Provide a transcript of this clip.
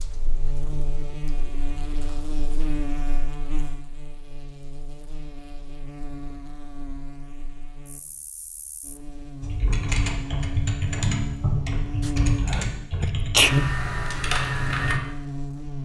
(no speech)